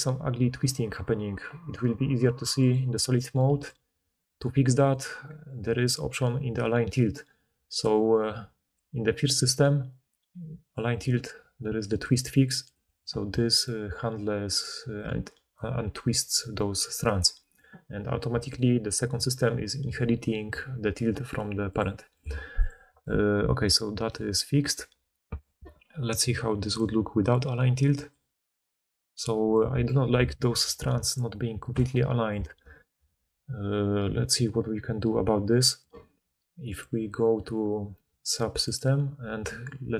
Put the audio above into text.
some ugly twisting happening. It will be easier to see in the solid mode. To fix that, there is option in the align tilt. So in the first system, align tilt, there is the twist fix. So this handles and untwists those strands. And automatically the second system is inheriting the tilt from the parent. Okay, so that is fixed. Let's see how this would look without align tilt. So I do not like those strands not being completely aligned. Let's see what we can do about this. If we go to subsystem and let's